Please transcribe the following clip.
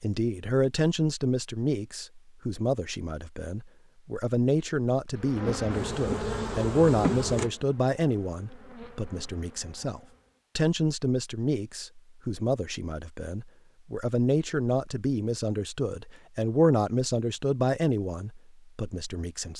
Indeed, her attentions to Mr. Meeks, whose mother she might have been, were of a nature not to be misunderstood, and were not misunderstood by anyone but Mr. Meeks himself. Attentions to Mr. Meeks, whose mother she might have been, were of a nature not to be misunderstood, and were not misunderstood by anyone but Mr. Meeks himself.